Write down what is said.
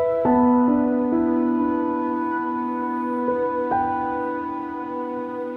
(no speech)